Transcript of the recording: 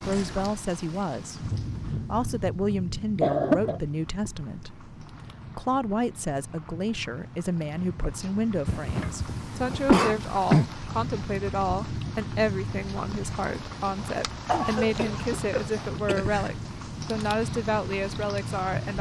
Rosebell says he was. Also that William Tyndale wrote the New Testament. Claude White says a glacier is a man who puts in window frames. Sancho observed all, contemplated all, and everything won his heart on set, and made him kiss it as if it were a relic, though not as devoutly as relics are, and